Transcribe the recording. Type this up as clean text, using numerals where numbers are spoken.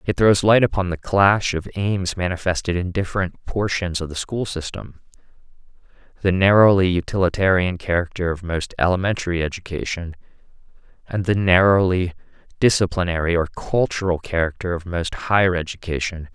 It throws light upon the clash of aims manifested in different portions of the school system. The narrowly utilitarian character of most elementary education, and the narrowly disciplinary or cultural character of most higher education,